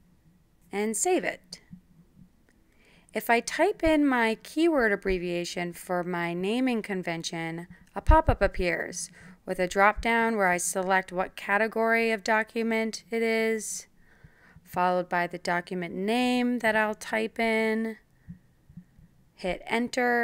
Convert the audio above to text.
and save it. If I type in my keyword abbreviation for my naming convention, a pop-up appears with a drop-down where I select what category of document it is, followed by the document name that I'll type in, hit enter,